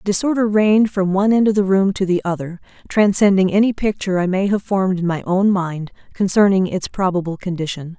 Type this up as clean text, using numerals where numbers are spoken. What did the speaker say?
Disorder reigned from one end of the room to the other, transcending any picture I may have formed in my own mind concerning its probable condition.